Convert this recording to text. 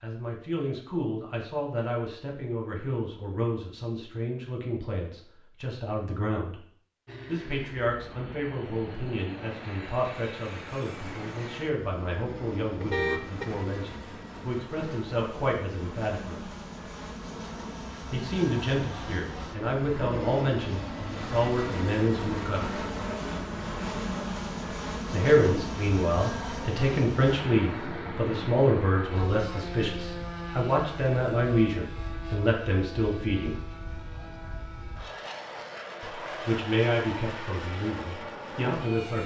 As my feelings cooled, I saw that I was stepping over hills or rows of some strange-looking plants just out of the ground. This patriarch's unfavorable opinion as to the prospects of the colored people was shared by my hopeful young widower before mentioned, who expressed himself quite as emphatically. He seemed a gentle spirit, and I withheld all mention of the stalwart and manly woodcutter. The herons, meanwhile, had taken French leave, but the smaller birds were less suspicious. I watched them at my leisure, and left them still feeding. Which may I be kept from believing. The optimists are